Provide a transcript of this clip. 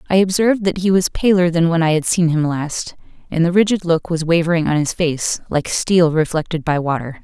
I observed that he was paler than when I had seen him last, and the rigid look was wavering on his face, like steel reflected by water.